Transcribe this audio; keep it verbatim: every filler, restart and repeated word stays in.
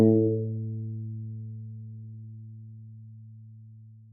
(no speech)